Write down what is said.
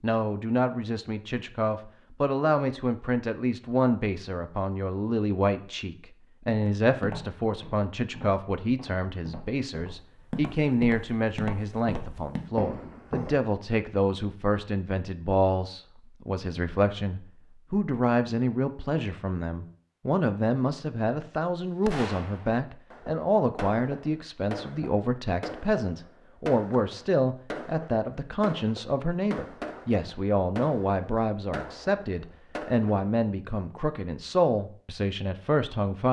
No, do not resist me, Chichikov, but allow me to imprint at least one baser upon your lily-white cheek." And in his efforts to force upon Chichikov what he termed his basers, he came near to measuring his length upon the floor. "The devil take those who first invented balls," was his reflection. "Who derives any real pleasure from them? One of them must have had 1,000 roubles on her back, and all acquired at the expense of the overtaxed peasant, or, worse still, at that of the conscience of her neighbour. Yes, we all know why bribes are accepted, and why men become crooked in soul." The conversation at first hung fire.